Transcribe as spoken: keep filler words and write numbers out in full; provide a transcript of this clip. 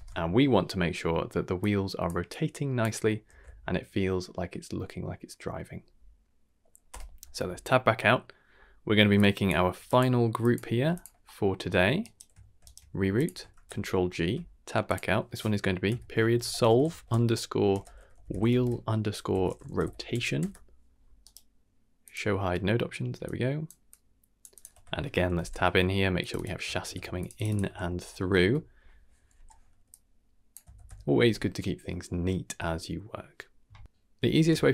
And we want to make sure that the wheels are rotating nicely and it feels like it's looking like it's driving. So let's tab back out. We're going to be making our final group here for today. Reroute, Control G, tab back out. This one is going to be period solve underscore wheel underscore rotation. Show hide node options, there we go. And again, let's tab in here, make sure we have chassis coming in and through. Always good to keep things neat as you work. The easiest way